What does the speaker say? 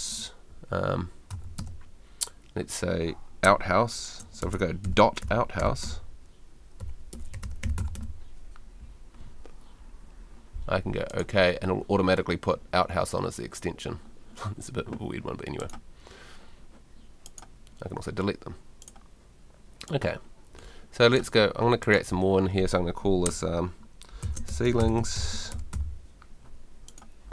let's say outhouse. So if we go dot outhouse, I can go OK, and it'll automatically put outhouse on as the extension. It's a bit of a weird one, but anyway. I can also delete them. Okay, so let's go. I'm going to create some more in here, so I'm going to call this ceilings